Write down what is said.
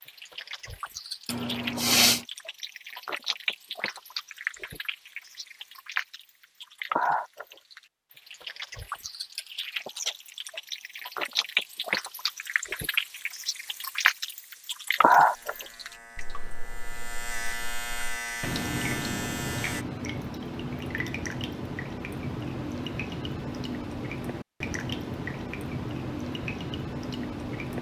(no speech)